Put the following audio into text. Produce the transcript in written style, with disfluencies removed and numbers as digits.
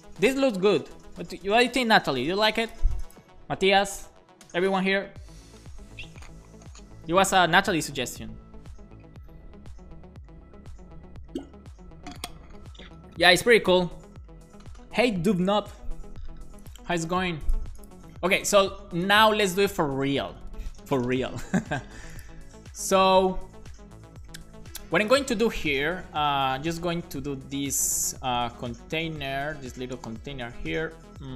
This looks good. What do you think, Natalie? You like it? Matthias? Everyone here? It was a Natalie suggestion. Yeah, it's pretty cool. Hey, Dubnop. How's it going? Okay, so now let's do it for real. For real. So what I'm going to do here, just going to do this container, this little container here.